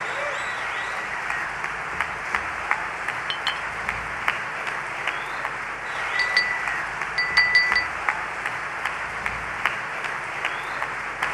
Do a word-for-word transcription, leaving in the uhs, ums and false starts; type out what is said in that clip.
(no speech)